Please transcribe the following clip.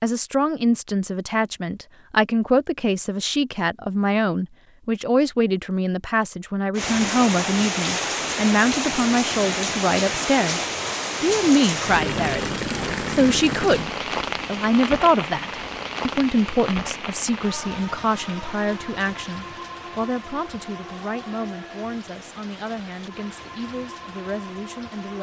As a strong instance of attachment, I can quote the case of a she-cat of my own, which always waited for me in the passage when I returned home of an evening, and mounted upon my shoulders right upstairs. "Dear me!" cried Verity. "So she could! Well, I never thought of that." Frequent importance of secrecy and caution prior to action, while their promptitude at the right moment warns us, on the other hand, against the evils of irresolution and delay.